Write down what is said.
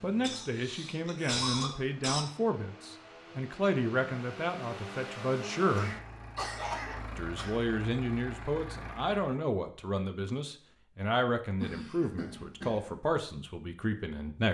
But next day she came again and paid down 4 bits, and Clytie reckoned that ought to fetch Bud sure. Doctors, lawyers, engineers, poets, and I don't know what to run the business, and I reckon that improvements which call for Parsons will be creeping in next.